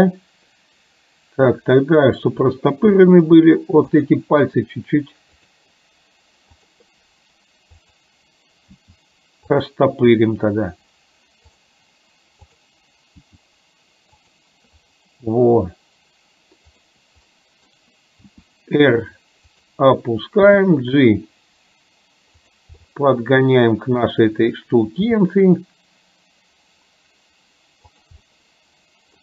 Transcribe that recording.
Так, тогда, чтобы растопырены были вот эти пальцы чуть-чуть растопырим тогда. Вот. R опускаем, G подгоняем к нашей этой штукенции.